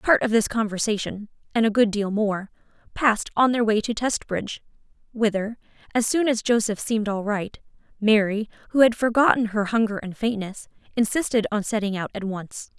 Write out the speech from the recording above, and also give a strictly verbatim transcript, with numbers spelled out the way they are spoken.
Part of this conversation, and a good deal more, passed on their way to Testbridge, whither, as soon as Joseph seemed all right, Mary, who had forgotten her hunger and faintness, insisted on setting out at once.